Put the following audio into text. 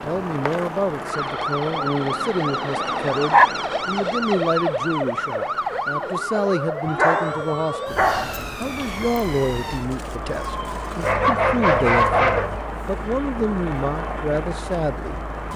Tell me more about it, said the Colonel, when he was sitting with Mr. Kettard in the dimly lighted jewelry shop, after Sally had been taken to the hospital. How does your loyalty meet the test? It's too crude, but one of them remarked rather sadly,